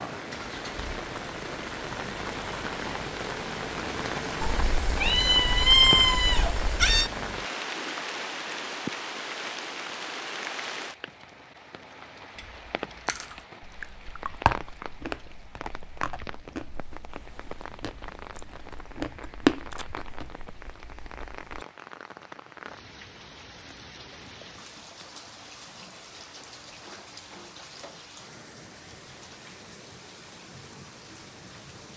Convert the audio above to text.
(no speech)